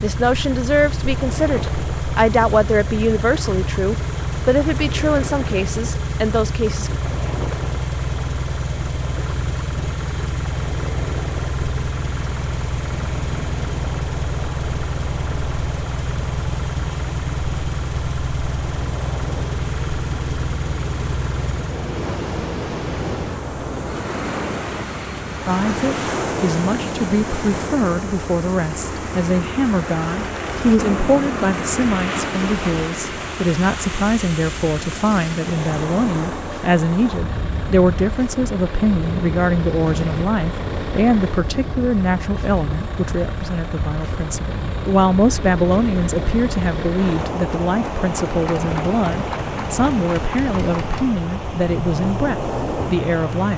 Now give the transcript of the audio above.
This notion deserves to be considered. I doubt whether it be universally true, but if it be true in some cases, and those cases Isaac is much to be preferred before the rest. As a hammer god, he was imported by the Semites from the hills. It is not surprising, therefore, to find that in Babylonia, as in Egypt, there were differences of opinion regarding the origin of life and the particular natural element which represented the vital principle. While most Babylonians appear to have believed that the life principle was in blood, some were apparently of opinion that it was in breath, the air of life.